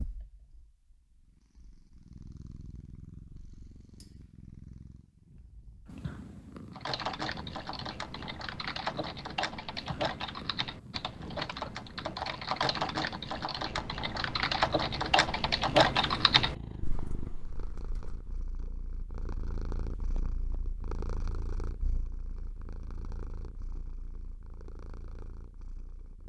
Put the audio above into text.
(no speech)